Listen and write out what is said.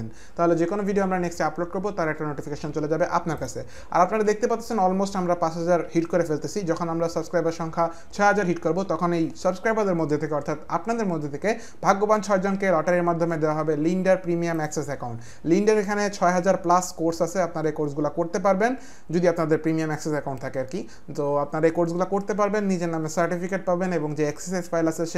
তাহলে যে কোনো ভিডিও আমরা নেক্সটে আপলোড করবো তার একটা নোটিফিকেশন চলে যাবে আপনার কাছে। আর আপনারা দেখতে পাচ্ছেন অলমোস্ট আমরা 5000 হিট করে ফেলতেছি। যখন আমরা সাবস্ক্রাইবার সংখ্যা 6000 হিট করবো তখন এই সাবস্ক্রাইবারদের মধ্যে থেকে অর্থাৎ আপনাদের মধ্যে থেকে ভাগ্যবান 6 জনকে লটারির মাধ্যমে দেওয়া হবে Linder premium access account. Linder এখানে 6000+ কোর্স আছে, আপনারা এই কোর্সগুলো করতে পারবেন যদি আপনাদের প্রিমিয়াম অ্যাক্সেস অ্যাকাউন্ট থাকে আর কি। তো আপনারা এই কোর্সগুলো করতে পারবেন, নিজের নামে সার্টিফিকেট পাবেন এবং যে এক্সারসাইজ ফাইল আছে